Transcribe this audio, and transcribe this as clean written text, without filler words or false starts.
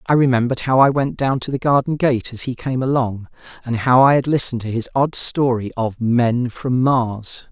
I remembered how I went down to the garden gate as he came along, and how I had listened to his odd story of men from Mars.